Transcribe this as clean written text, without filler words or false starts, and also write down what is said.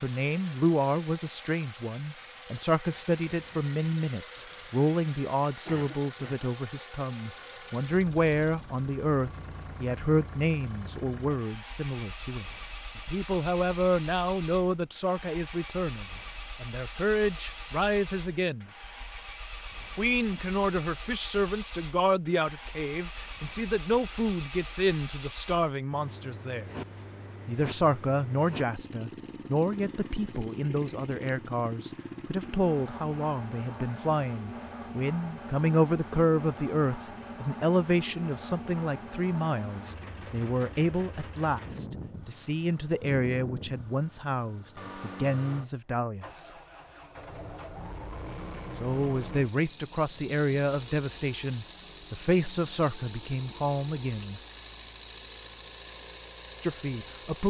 Her name, Luar, was a strange one, and Sarka studied it for many minutes, rolling the odd syllables of it over his tongue, wondering where, on the earth, he had heard names or words similar to it. The people, however, now know that Sarka is returning, and their courage rises again. Queen can order her fish servants to guard the outer cave and see that no food gets in to the starving monsters there. Neither Sarka nor Jasta, nor yet the people in those other air cars, could have told how long they had been flying, when, coming over the curve of the earth at an elevation of something like 3 miles, they were able at last to see into the area which had once housed the Gens of Dalius. So, as they raced across the area of devastation, the face of Sarka became calm again. Atrophy,